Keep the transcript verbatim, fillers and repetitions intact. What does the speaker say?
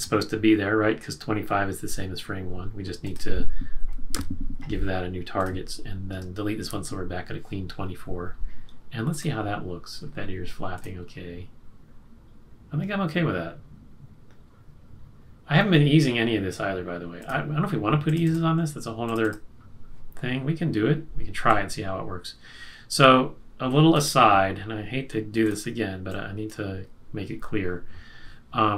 supposed to be there, right? Because twenty-five is the same as frame one. We just need to give that a new target and then delete this one so we're back at a clean twenty-four. And let's see how that looks, if that ear is flapping okay. I think I'm okay with that. I haven't been easing any of this either, by the way. I, I don't know if we want to put eases on this. That's a whole other thing. We can do it. We can try and see how it works. So a little aside, and I hate to do this again, but I need to make it clear. Um,